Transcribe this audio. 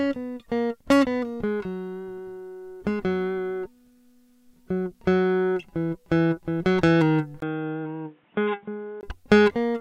(no speech)